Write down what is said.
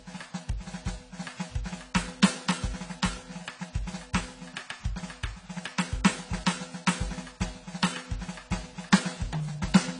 (no speech)